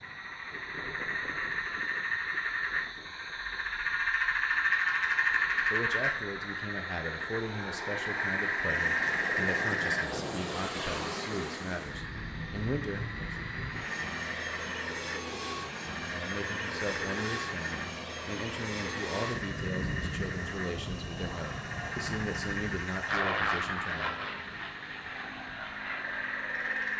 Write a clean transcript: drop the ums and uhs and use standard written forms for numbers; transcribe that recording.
but which afterwards became a habit, affording him a special kind of pleasure in the consciousness of being occupied with serious matters. In winter, making himself one with his family, and entering into all the details of his children's relations with their mother, seeing that Simeon did not feel a position triumph.